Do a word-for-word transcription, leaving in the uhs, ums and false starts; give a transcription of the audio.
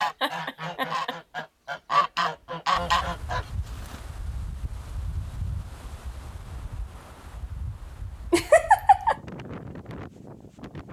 (no speech)